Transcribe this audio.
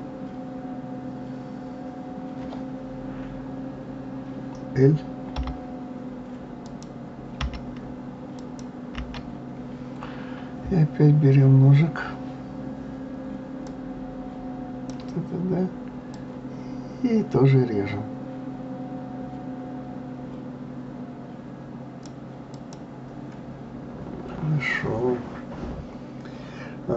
И опять берем ножик. Да. И тоже режем. Хорошо.